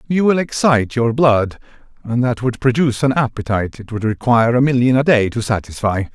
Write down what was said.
You will excite your blood, and that would produce an appetite it would require 1 million a day to satisfy.